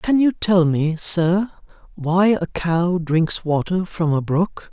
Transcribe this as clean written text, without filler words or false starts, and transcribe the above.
Can you tell me, sir, why a cow drinks water from a brook?